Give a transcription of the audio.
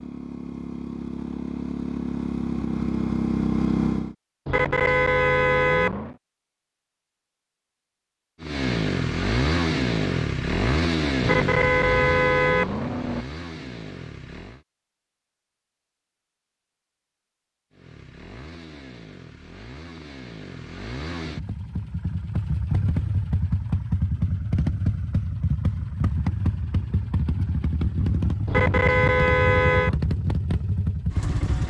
(no speech)